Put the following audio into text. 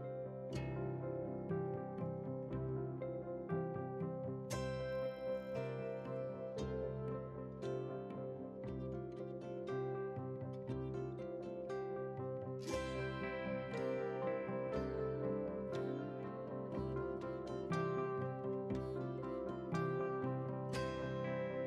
(no speech)